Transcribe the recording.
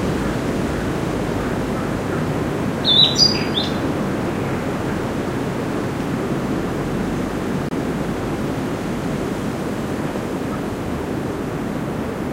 (no speech)